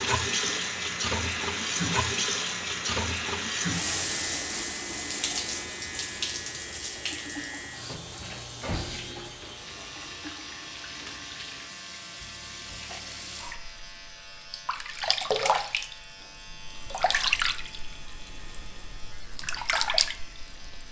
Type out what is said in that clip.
(no speech)